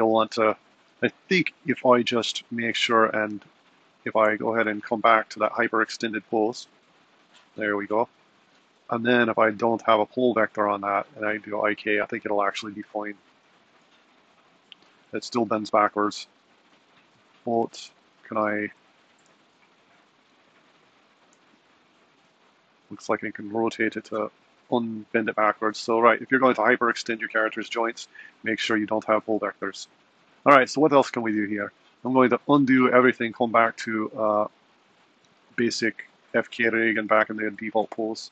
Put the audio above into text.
want to, I think if I just make sure, and if I go ahead and come back to that hyperextended post, there we go. And then if I don't have a pull vector on that and I do IK, I think it'll actually be fine. It still bends backwards. But can I, looks like I can rotate it to unbend it backwards. So right, if you're going to hyperextend your character's joints, make sure you don't have pull vectors. All right, so what else can we do here? I'm going to undo everything, come back to basic FK rig and back in the default pose.